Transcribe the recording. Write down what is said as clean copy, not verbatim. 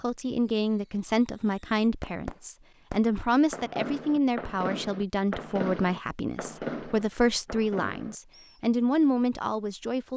difficulty in gaining the consent of my kind parents, and am promised that everything in their power shall be done to forward my happiness,' were the first 3 lines, and in one moment all was joyful